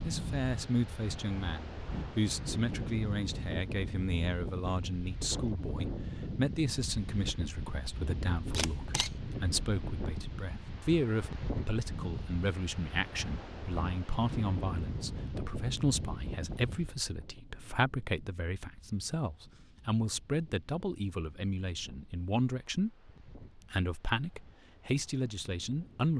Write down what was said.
This fair, smooth-faced young man, whose symmetrically arranged hair gave him the air of a large and neat schoolboy, met the Assistant Commissioner's request with a doubtful look, and spoke with bated breath. Fear of political and revolutionary action, relying partly on violence, the professional spy has every facility to fabricate the very facts themselves, and will spread the double evil of emulation in one direction, and of panic, hasty legislation, unreformed